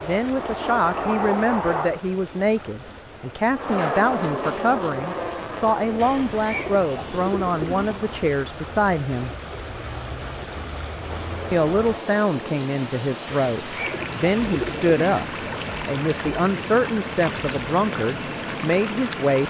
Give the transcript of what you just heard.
Then with a shock he remembered that he was naked, and casting about him for covering, saw a long black robe thrown on one of the chairs beside him. A little sound came into his throat. Then he stood up, and with the uncertain steps of a drunkard, made his way